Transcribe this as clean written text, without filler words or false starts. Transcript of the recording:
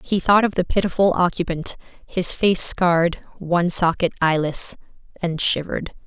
He thought of the pitiful occupant, his face scarred, one socket eyeless, and shivered.